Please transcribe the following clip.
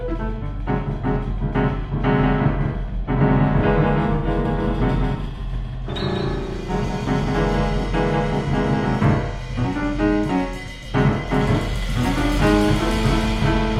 (no speech)